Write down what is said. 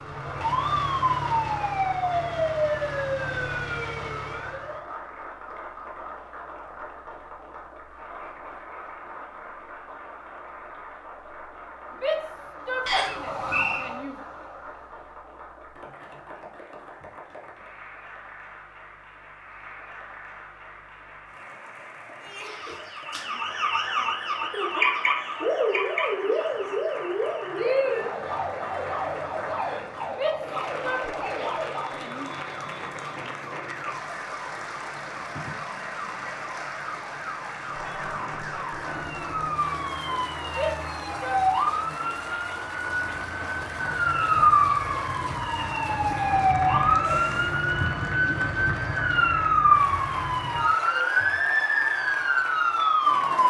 (no speech)